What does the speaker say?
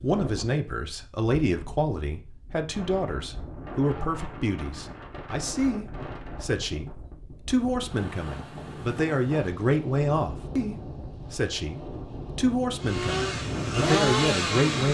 One of his neighbors, a lady of quality, had 2 daughters, who were perfect beauties. "I see," said she, 2 horsemen coming, but they are yet a great way off." "See," said she, 2 horsemen coming, but they are yet a great way